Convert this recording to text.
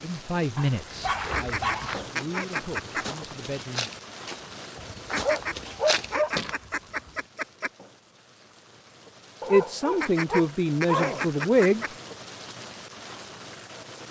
In 5 minutes, I had to screw the hook into the bedroom. It's something to have been measured for the wig.